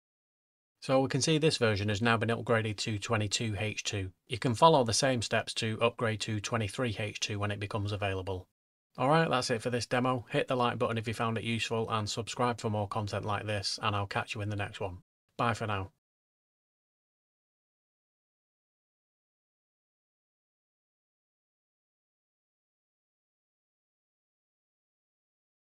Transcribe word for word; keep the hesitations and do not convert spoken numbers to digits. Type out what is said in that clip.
So we can see this version has now been upgraded to twenty-two H two. You can follow the same steps to upgrade to twenty-three H two when it becomes available. Alright, that's it for this demo. Hit the like button if you found it useful and subscribe for more content like this, and I'll catch you in the next one. Bye for now.